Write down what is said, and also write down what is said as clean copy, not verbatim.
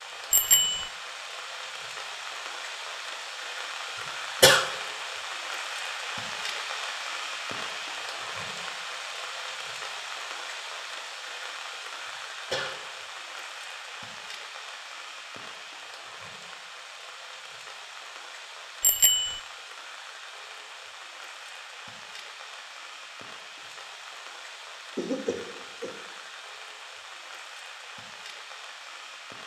(no speech)